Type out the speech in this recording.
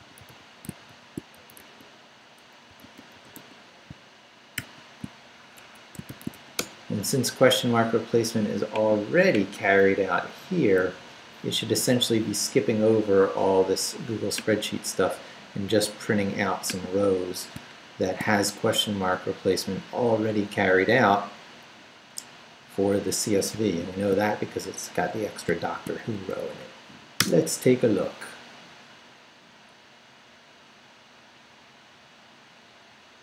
And since question mark replacement is already carried out here, you should essentially be skipping over all this Google Spreadsheet stuff and just printing out some rows that has question mark replacement already carried out for the CSV. And we know that because it's got the extra Doctor Who row in it. Let's take a look.